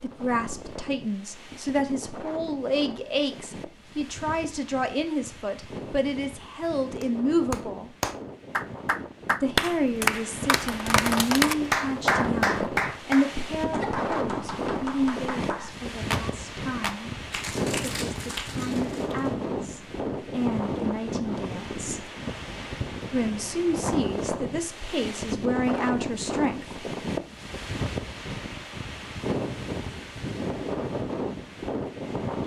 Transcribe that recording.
The grasp tightens so that his whole leg aches. He tries to draw in his foot, but it is held immovable. The harrier is sitting on her newly hatched young, and the pair pose for eating berries for the last time. It was the time of the owls and the nightingales. Grim soon sees that this pace is wearing out her strength.